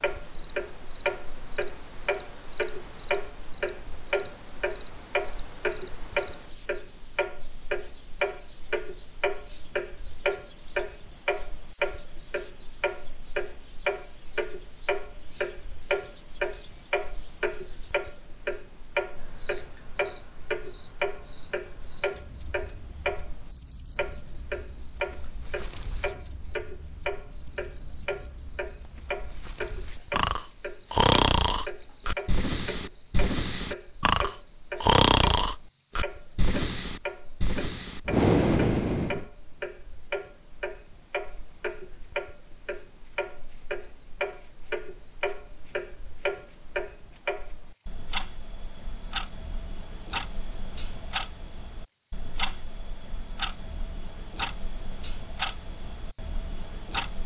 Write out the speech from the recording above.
(no speech)